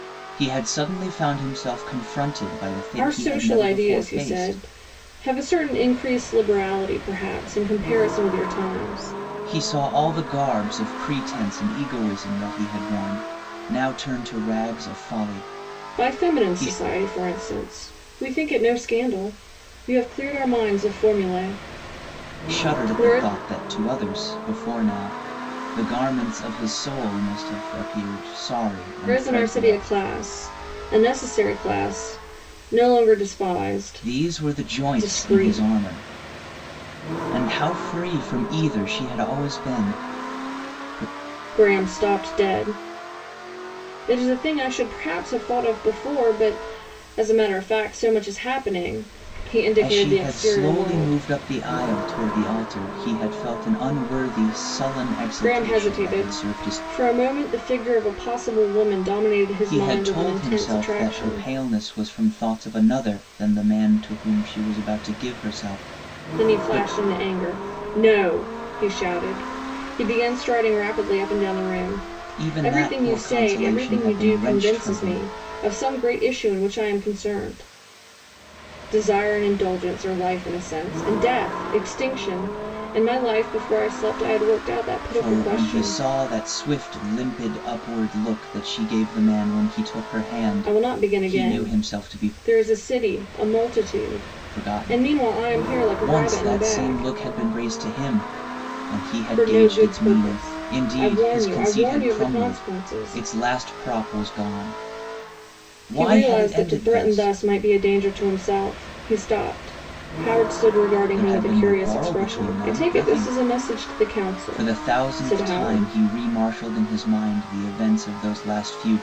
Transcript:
He had suddenly found himself confronted by the thing our social ideas, he said, have a certain increased liberality, perhaps, in comparison with your times. He saw all the garbs of pretense and egoism that he had worn, now turned to rags of folly. By feminine society, for instance, we think it no scandal. We have cleared our minds of formulae. Shuddered at the thought that to others, before now, the garments of his soul must have appeared sorry. There is in our city a class, a necessary class, no longer despised. These were the joints in his armor. And how free from either she had always been. Graham stopped dead. It is a thing I should perhaps have thought of before, but as a matter of fact, so much is happening. He indicated the exterior wall. As she had slowly moved up the aisle toward the altar, he had felt an unworthy, sullen exultation. Graham hesitated. For a moment, the figure of a possible woman dominated his mind with an intense attraction. He had told himself that her paleness was from thoughts of another than the man to whom she was about to give herself. Then he flashed into anger. "No!" he shouted. He began striding rapidly up and down the room. Everything you say, everything you do convinces me of some great issue in which I am concerned. Desire and indulgence are life in a sense, and death, extinction. In my life, before I slept, I had worked out that pitiful question. He saw that swift, limpid, upward look that she gave the man when he took her hand. I will not begin again. He knew himself to be... There is a city, a multitude. Forgotten. And meanwhile, I am here like a rabbit in a bag. Once that same look had been raised to him, and he had gauged its meaning. Indeed, his conceit had crumbled. Its last prop was gone. He realized that to threaten thus might be a danger to himself. He stopped. Howard stood regarding him with a curious expression. "I take it this is a message to the council." For the 1000th time he remarshalled in his mind the events of those last few